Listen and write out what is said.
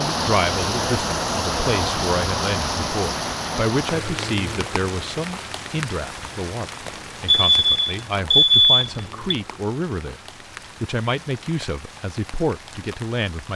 drive a little distant from the place where I had landed before, by which I perceived that there was some indraft of the water, and consequently I hoped to find some creek or river there, which I might make use of as a port to get to land with my